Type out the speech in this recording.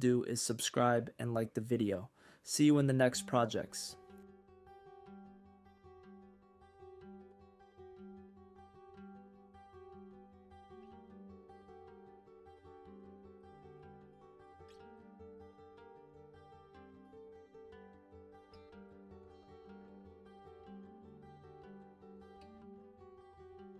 do is subscribe and like the video. See you in the next projects.